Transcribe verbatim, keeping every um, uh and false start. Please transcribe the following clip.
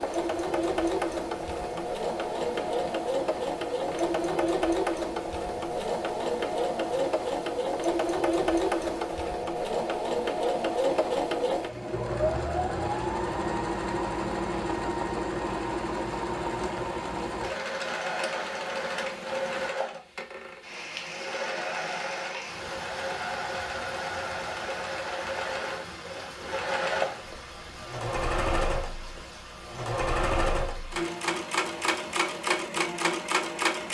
(no speech)